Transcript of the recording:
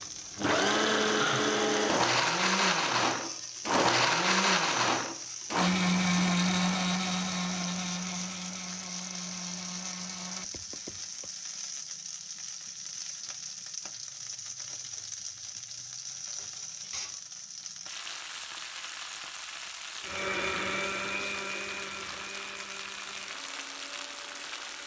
(no speech)